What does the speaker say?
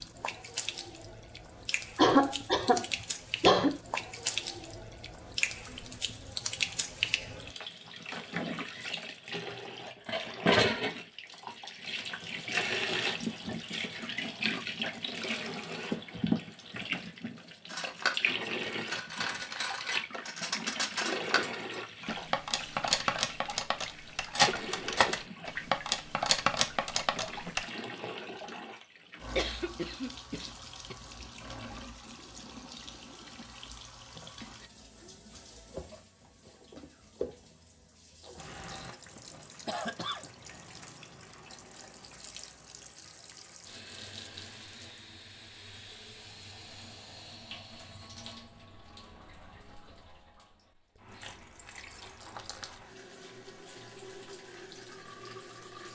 (no speech)